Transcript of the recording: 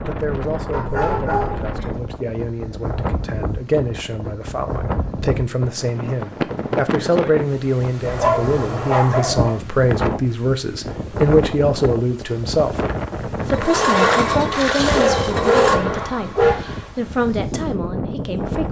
But there was also a political contest in which the Ionians went to contend, again as shown by the following, taken from the same hymn. After celebrating the Delian dance of the women, he ends his song of praise with these verses, in which he also alludes to himself. The prisoner had brought me the manuscript with a pen to type, and from that time on he came frequently.